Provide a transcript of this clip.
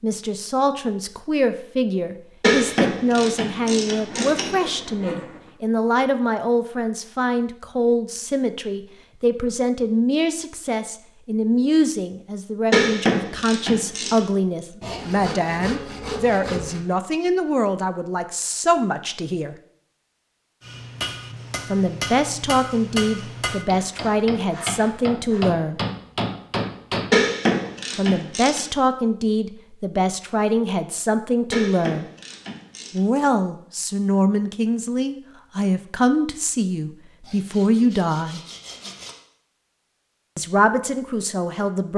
Mr. Saltram's queer figure, his thick nose and hanging lip were fresh to me. In the light of my old friend's fine, cold symmetry, they presented mere success in amusing as the refuge of conscious ugliness. Madame, there is nothing in the world I would like so much to hear. From the best talk indeed, the best writing had something to learn. From the best talk indeed, the best writing had something to learn. Well, Sir Norman Kingsley, I have come to see you before you die. As Robinson Crusoe held the